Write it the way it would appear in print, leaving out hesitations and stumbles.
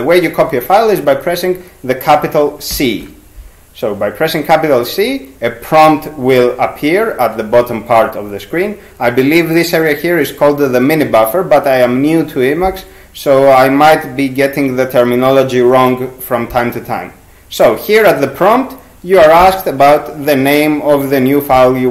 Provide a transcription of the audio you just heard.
The way you copy a file is by pressing the capital C. So by pressing capital C, a prompt will appear at the bottom part of the screen. I believe this area here is called the mini buffer, but I am new to Emacs, so I might be getting the terminology wrong from time to time. So here at the prompt, you are asked about the name of the new file you